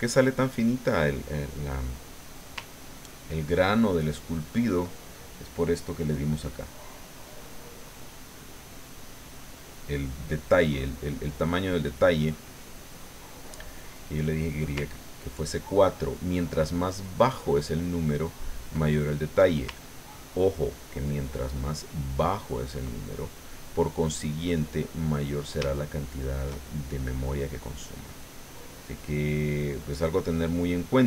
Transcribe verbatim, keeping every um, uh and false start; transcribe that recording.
qué sale tan finita el, el, la, el grano del esculpido? Es por esto que le dimos acá. El detalle, el, el, el tamaño del detalle. Y yo le dije que quería que fuese cuatro. Mientras más bajo es el número, mayor el detalle. Ojo, que mientras más bajo es el número, por consiguiente, mayor será la cantidad de memoria que consuma. Así que, pues, algo a tener muy en cuenta.